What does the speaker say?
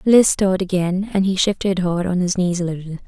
Liz stirred again, and he shifted her on his knees a little.